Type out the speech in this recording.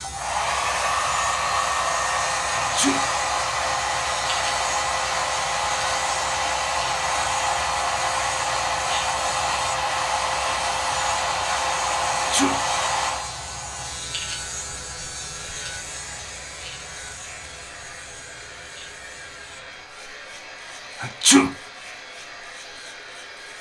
(no speech)